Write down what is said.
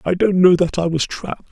I don't know that I was trapped.